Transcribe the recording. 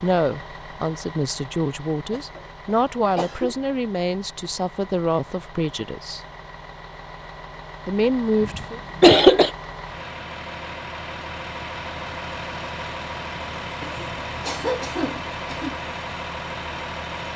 "No," answered Mr. George Waters, "not while a prisoner remains to suffer the wrath of prejudice." The men moved